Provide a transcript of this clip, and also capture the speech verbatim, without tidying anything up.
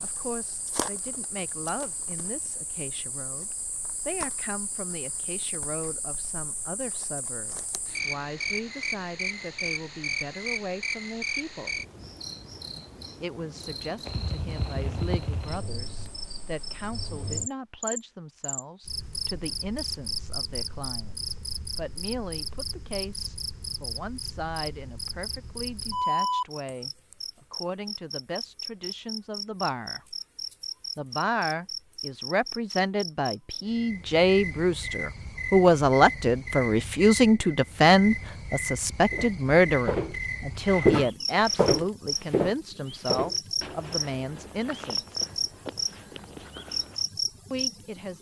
Of course, they didn't make love in this Acacia Road. They are come from the Acacia Road of some other suburb, wisely deciding that they will be better away from their people. It was suggested to him by his League of Brothers that counsel did not pledge themselves to the innocence of their client, but merely put the case for one side in a perfectly detached way, according to the best traditions of the bar. The bar is represented by P J Brewster, who was elected for refusing to defend a suspected murderer until he had absolutely convinced himself of the man's innocence. This week it has